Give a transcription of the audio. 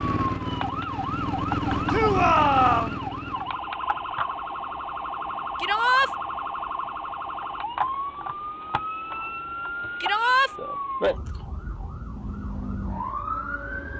Get off! Get off! Right.